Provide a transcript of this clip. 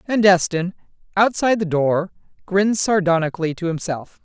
And Destin, outside the door, grins sardonically to himself.